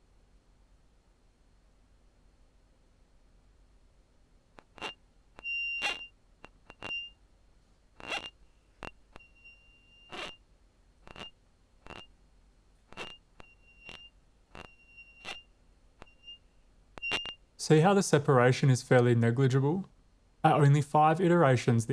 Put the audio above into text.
See how the separation is fairly negligible? At only 5 iterations, the